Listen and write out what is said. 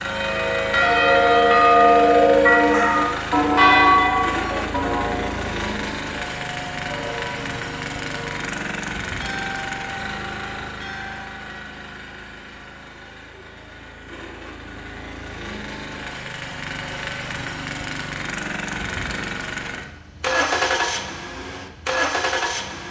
(no speech)